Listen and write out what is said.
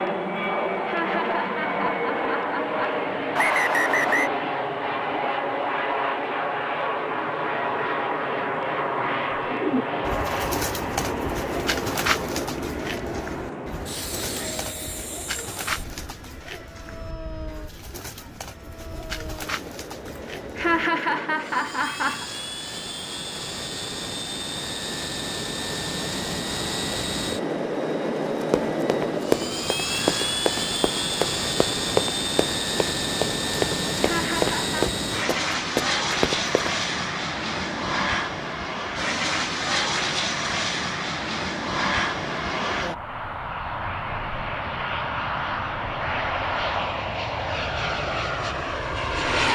(no speech)